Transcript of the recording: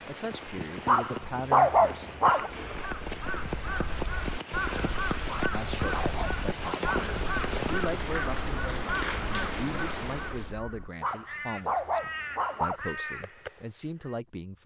At such period, he was a patterned person. As shortcuts by consistency, he liked Lord Lufkin very much, and he disliked Griselda Grantley almost as much, liked closely, and seemed to like being